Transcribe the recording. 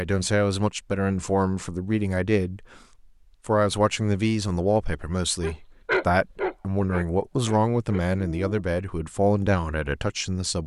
I don't say I was much better informed for the reading I did, for I was watching the V's on the wallpaper mostly. That, and wondering what was wrong with the man in the other bed who had fallen down at a touch in the subway.